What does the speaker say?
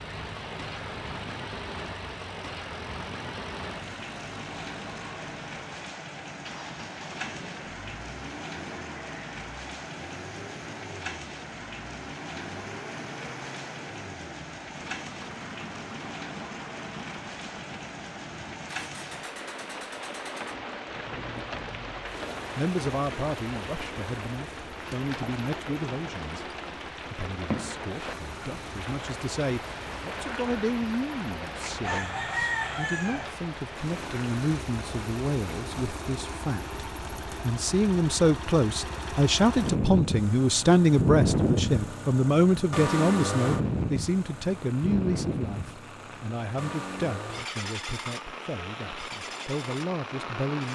Members of our party rushed to head them off, only to be met with ovations. The penguin squawked and ducked, as much as to say, "What's it got to do with you, silly?" I did not think of connecting the movements of the whales with this fact, and seeing them so close, I shouted to Ponting, who was standing abreast of the ship. From the moment of getting on the snow, they seemed to take a new lease of life, and I haven't a doubt they will pick up very rapidly. Though the largest belly